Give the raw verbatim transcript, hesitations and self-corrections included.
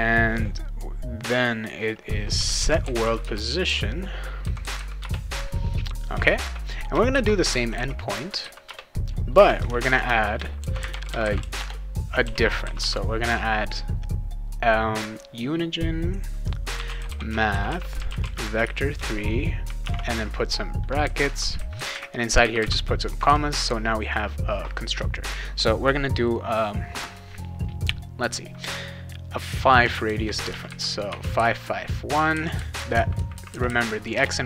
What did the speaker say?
and then it is set world position. Okay, and we're gonna do the same endpoint, but we're gonna add a, a difference. So we're gonna add um, Unigine math vector three, and then put some brackets, and inside here just put some commas. So now we have a constructor. So we're gonna do um, let's see, a five radius difference. So five five one. That remember the x and